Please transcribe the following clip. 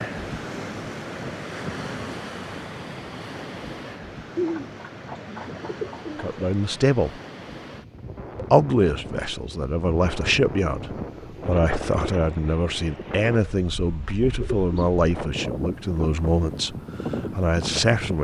Cut round the stable. Ugliest vessels that ever left a shipyard, but I thought I had never seen anything so beautiful in my life as she looked in those moments, and I had certainly